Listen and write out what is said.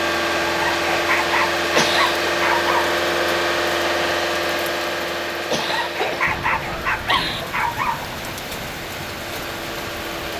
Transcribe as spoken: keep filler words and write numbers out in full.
(no speech)